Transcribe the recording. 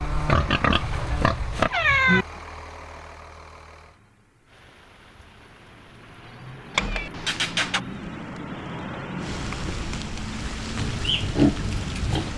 (no speech)